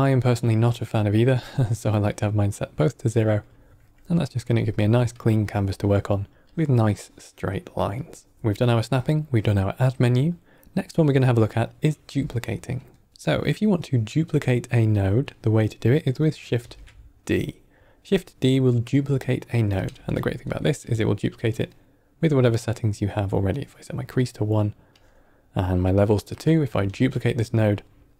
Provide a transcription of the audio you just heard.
I am personally not a fan of either, so I like to have mine set both to 0. And that's just going to give me a nice clean canvas to work on with nice straight lines. We've done our snapping, we've done our add menu. Next one we're going to have a look at is duplicating. So if you want to duplicate a node, the way to do it is with Shift D. Shift D will duplicate a node, and the great thing about this is it will duplicate it with whatever settings you have already. If I set my crease to 1 and my levels to 2, if I duplicate this node,